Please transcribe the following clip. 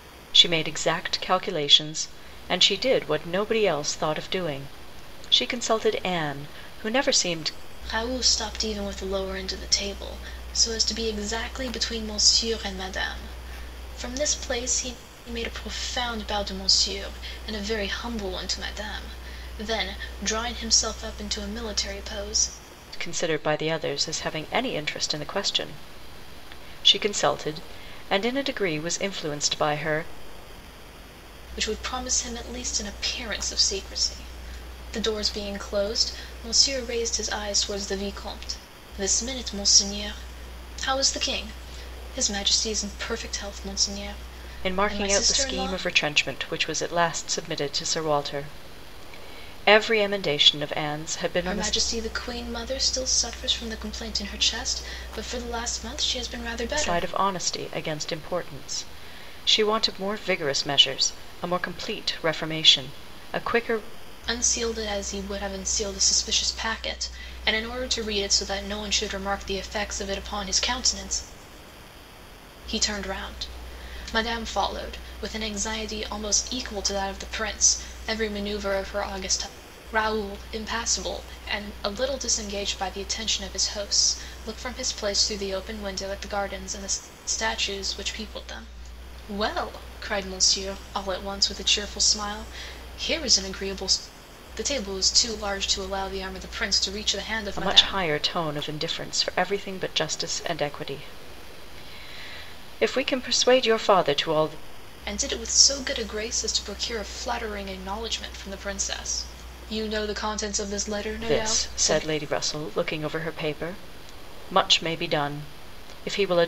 She made exact calculations, and she did what nobody else thought of doing. She consulted Anne, who never seemed... Raoul stopped even with the lower end of the table, so as to be exactly between Monsieur and Madame. From this place he made a profound bow to Monsieur, and a very humble one to Madame. Then, drawing himself up into a military pose, considered by the others as having any interest in the question, she consulted, and in a degree was influenced by her, which would promise him at least an appearance of secrecy. The doors being closed, Monsieur raised his eyes towards the Vicomte. "This minute, Monseigneur." "How is the King?" "His Majesty is in perfect health, Monseigneur." In marking out the scheme of retrenchment which was at last submitted to Sir Walter. Every emendation of Anne's had been... Her Majesty the Queen Mother still suffers from the complaint in her chest, but for the last month she has been rather better. Side of honesty against importance. She wanted more vigorous measures, a more complete reformation, a quicker... Unsealed it as he would have unsealed a suspicious packet, and in order to read it so that no one should remark the effects of it upon his countenance, he turned round. Madame followed, with an anxiety almost equal to that of the prince, every maneuver of her august... Raoul, impassible, and a little disengaged by the attention of his hosts, looked from his place through the open window at the gardens and the statues which peopled them. "Well," cried Monsieur, all at once, with a cheerful smile, "here is an agreeable... The table is too large to allow the arm of the prince to reach the hand of Madame." A much higher tone of indifference for everything but justice and equity. "If we can persuade your father to all..." And did it with so good a grace as to procure a flattering acknowledgment from the princess. "You know the contents of this letter, no doubt?" said Lady Russell, looking over her paper. "Much may be done. If he will